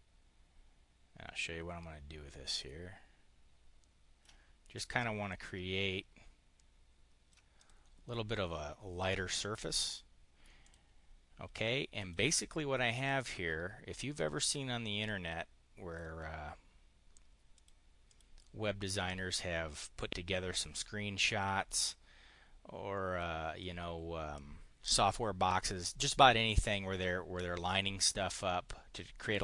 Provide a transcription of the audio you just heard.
And I'll show you what I'm going to do with this here. Just kind of want to create a little bit of a lighter surface. Okay, and basically what I have here, if you've ever seen on the internet where web designers have put together some screenshots or software boxes, just about anything where they're lining stuff up to create